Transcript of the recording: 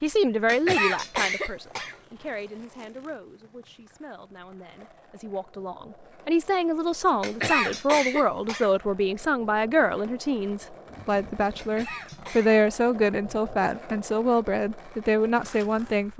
He seemed a very ladylike kind of person, and carried in his hand a rose, of which she smelled now and then as he walked along, and he sang a little song that sounded for all the world as though it were being sung by a girl in her teens," replied the bachelor, "for they are so good and so fat and so well bred that they would not say one thing